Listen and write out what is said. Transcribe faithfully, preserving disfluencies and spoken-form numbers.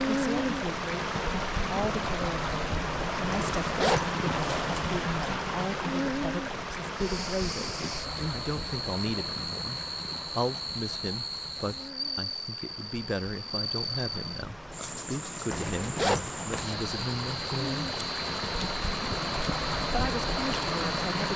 You see, I live here great. I have all the color of the rainbow. My stuffed is big enough to fit in all the little buttercups as big as roses. I don't think I'll need it anymore. I'll miss him, but I think it would be better if I don't have him now. Be good to him and let me visit him once in a while. But I was punished for it, so I had to